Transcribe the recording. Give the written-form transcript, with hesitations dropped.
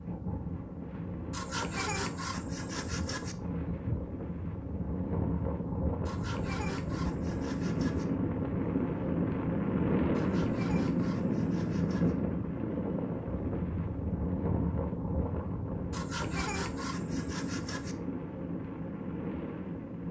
(no speech)